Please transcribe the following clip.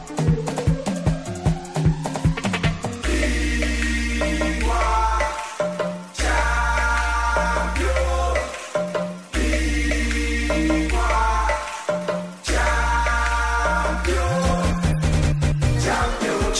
(no speech)